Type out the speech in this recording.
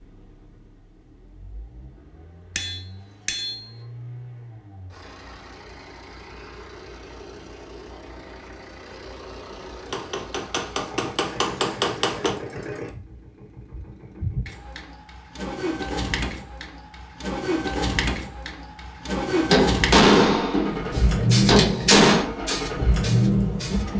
(no speech)